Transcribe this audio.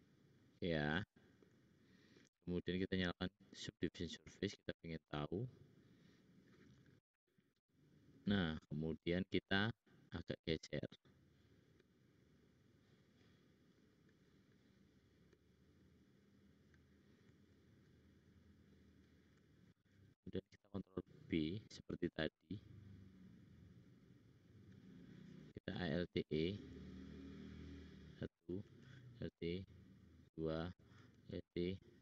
ya. Kemudian kita nyalakan subdivision surface, kita ingin tahu. Nah, kemudian kita agak geser. Kemudian kita kontrol B seperti tadi. Kita ALTE 1, LT 2, LT